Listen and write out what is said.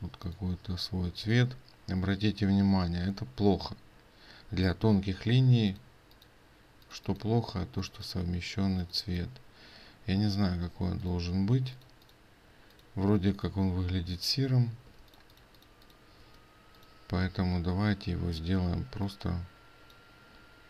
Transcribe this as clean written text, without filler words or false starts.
вот какой-то свой цвет. Обратите внимание, это плохо. Для тонких линий, что плохо, то что совмещенный цвет. Я не знаю, какой он должен быть. Вроде как он выглядит серым. Поэтому давайте его сделаем просто